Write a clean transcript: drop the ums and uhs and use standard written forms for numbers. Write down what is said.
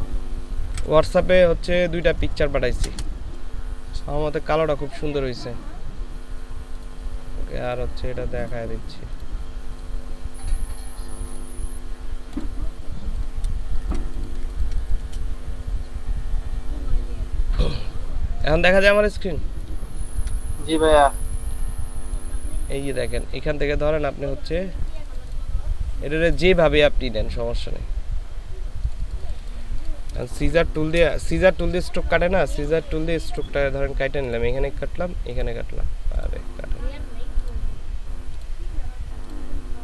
হোয়াটসঅ্যাপে হচ্ছে 2টা পিকচার পাঠাইছি আমার মতে কালোটা খুব সুন্দর হয়েছে ওকে আর হচ্ছে এটা দেখায় দিচ্ছি এখন দেখা যায় আমার স্ক্রিন জি ভাইয়া এই যে দেখেন এখান থেকে ধরেন আপনি হচ্ছে এটারে যেভাবে আপনি দেন সমস্যা নেই আর সিজার টুল দিয়ে স্ট্রোক কাটে না সিজার টুল দিয়ে স্ট্রোকটা ধরেন কাটে নিলাম এখানে কাটলাম আরে কাটে